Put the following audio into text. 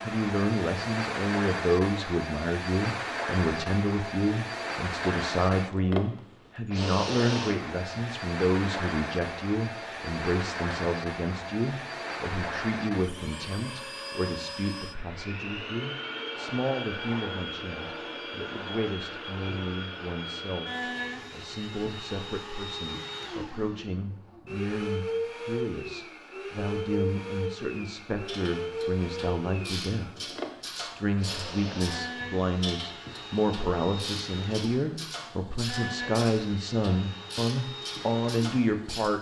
Have you learned lessons only of those who admired you, and who were tender with you, and stood aside for you? Have you not learned great lessons from those who reject you, and brace themselves against you, or who treat you with contempt, or dispute the passage with you? Small the theme of my chant, yet the greatest, namely oneself, a single, separate person, approaching, nearing, curious. Thou dim, uncertain spectre, bringest thou night to death? Strength, weakness, blindness, more paralysis and heavier, or placid skies and sun? On and do your part.